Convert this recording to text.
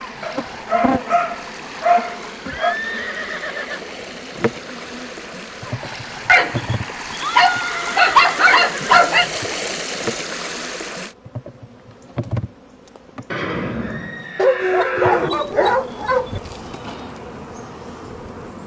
(no speech)